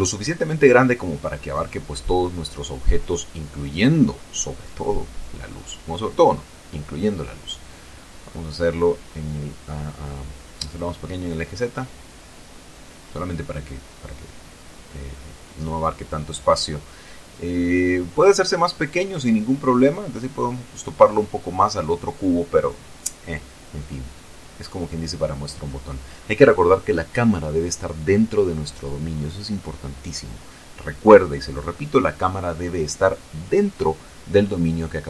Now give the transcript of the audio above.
lo suficientemente grande como para que abarque pues todos nuestros objetos, incluyendo sobre todo la luz. No sobre todo, no, incluyendo la luz. Vamos a hacerlo hacerlo más pequeño en el eje Z, solamente para que no abarque tanto espacio. Puede hacerse más pequeño sin ningún problema, entonces podemos toparlo un poco más al otro cubo, pero en fin, es como quien dice para muestra un botón. Hay que recordar que la cámara debe estar dentro de nuestro dominio, eso es importantísimo. Recuerda, y se lo repito, la cámara debe estar dentro del dominio que acabamos